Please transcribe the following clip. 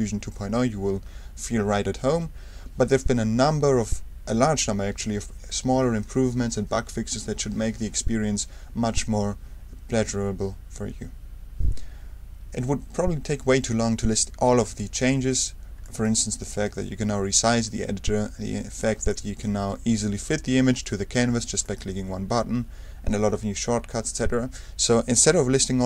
Fusion 2.0, you will feel right at home. But there have been a large number actually of smaller improvements and bug fixes that should make the experience much more pleasurable for you. It would probably take way too long to list all of the changes. For instance, the fact that you can now resize the editor, the fact that you can now easily fit the image to the canvas just by clicking one button, and a lot of new shortcuts, etc. So instead of listing all